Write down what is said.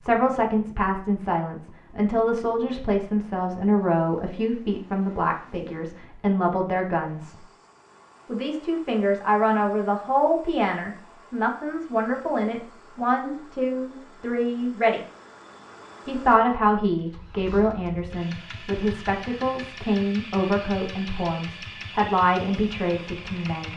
Several seconds passed in silence, until the soldiers placed themselves in a row a few feet from the black figures and leveled their guns. "With these 2 fingers I run over the whole piano. Nothing's wonderful in it. 1, 2, 3, ready." He thought of how he, Gabriel Anderson, with his spectacles, cane, overcoat, and horns, had lied and betrayed 15 men.